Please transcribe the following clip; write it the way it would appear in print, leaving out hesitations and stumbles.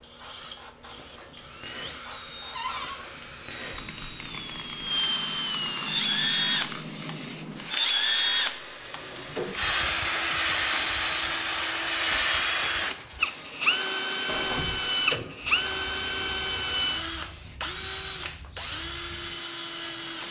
(no speech)